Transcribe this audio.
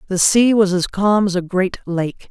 The sea was as calm as a great lake.